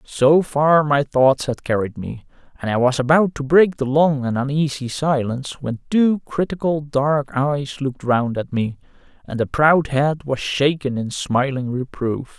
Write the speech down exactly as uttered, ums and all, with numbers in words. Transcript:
So far my thoughts had carried me, and I was about to break the long and uneasy silence when two critical dark eyes looked round at me, and the proud head was shaken in smiling reproof.